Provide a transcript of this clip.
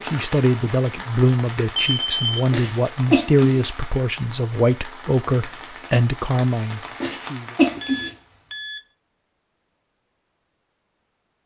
He studied the delicate bloom of their cheeks and wondered what mysterious proportions of white, ochre, and carmine.